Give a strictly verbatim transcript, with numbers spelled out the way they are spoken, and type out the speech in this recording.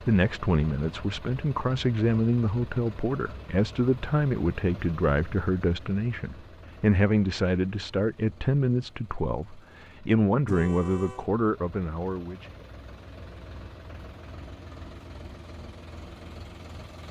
The next twenty minutes were spent in cross-examining the hotel porter as to the time it would take to drive to her destination, and having decided to start at ten minutes to twelve, in wondering whether the quarter of an hour which